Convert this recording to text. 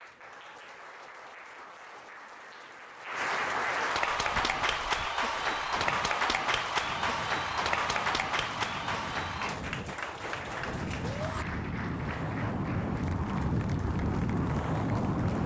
(no speech)